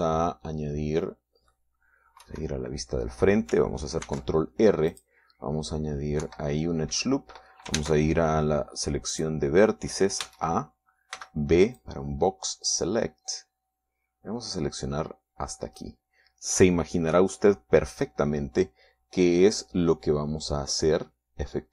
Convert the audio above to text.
a añadir, seguir a la vista del frente, vamos a hacer control R, vamos a añadir ahí un edge loop, vamos a ir a la selección de vértices, A, B para un box select, vamos a seleccionar hasta aquí. Se imaginará usted perfectamente qué es lo que vamos a hacer efectivamente.